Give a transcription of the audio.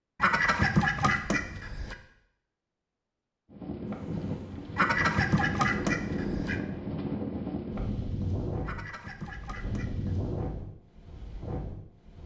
(no speech)